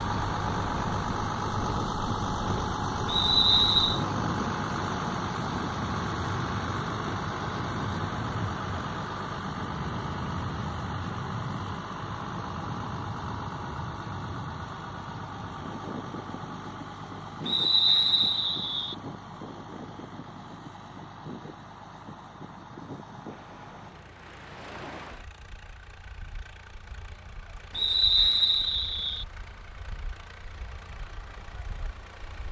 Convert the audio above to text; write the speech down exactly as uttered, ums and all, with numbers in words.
(no speech)